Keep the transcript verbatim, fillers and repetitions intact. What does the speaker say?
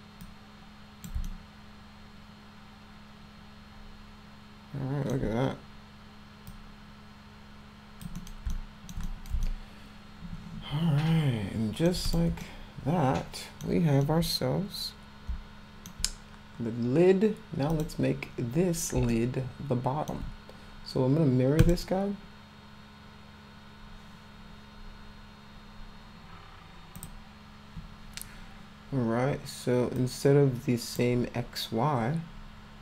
All right, look at that. All right, and just like that, we have ourselves the lid. Now let's make this lid the bottom. So I'm going to mirror this guy. All right, so instead of the same X Y,